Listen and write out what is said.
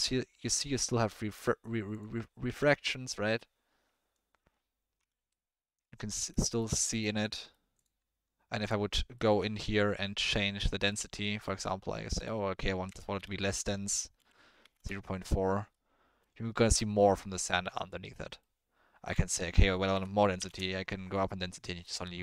you see you still have refractions, right? You can still see in it. And if I would go in here and change the density, for example, I say, oh, okay, I want it to be less dense, 0.4. You're gonna see more from the sand underneath it. I can say, okay, well, on more density, I can go up in density and you just only